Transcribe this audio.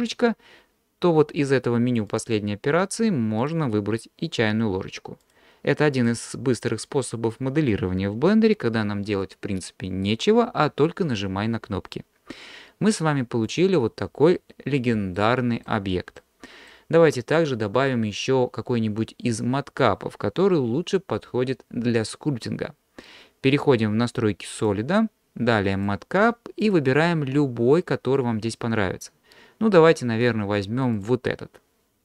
то вот из этого меню последней операции можно выбрать и чайную ложечку. Это один из быстрых способов моделирования в блендере, когда нам делать в принципе нечего, а только нажимай на кнопки. Мы с вами получили вот такой легендарный объект. Давайте также добавим еще какой-нибудь из маткапов, который лучше подходит для скульптинга. Переходим в настройки Solid, далее маткап и выбираем любой, который вам здесь понравится. Ну давайте, наверное, возьмем вот этот.